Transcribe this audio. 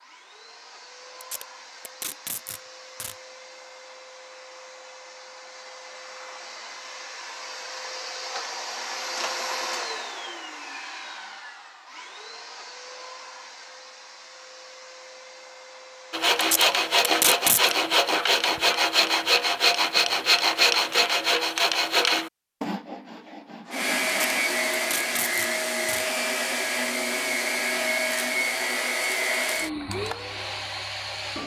(no speech)